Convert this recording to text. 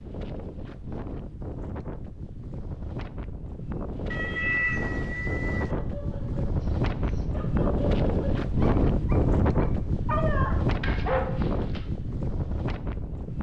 (no speech)